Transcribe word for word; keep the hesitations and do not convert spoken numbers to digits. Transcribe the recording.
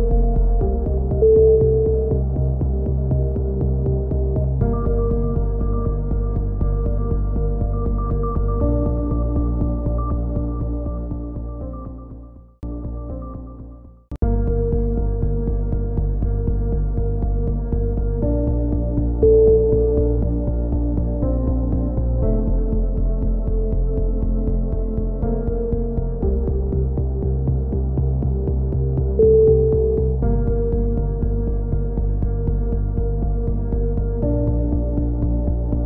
(no speech)